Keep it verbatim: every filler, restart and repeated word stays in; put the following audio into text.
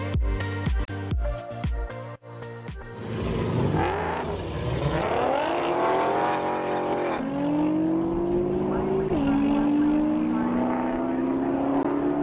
(no speech)